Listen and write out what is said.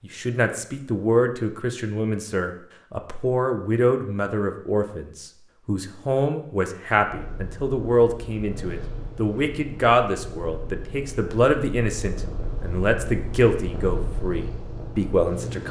You should not speak the word to a Christian woman, sir, a poor, widowed mother of orphans, whose home was happy until the world came into it, the wicked, godless world that takes the blood of the innocent and lets the guilty go free. Speak well in such a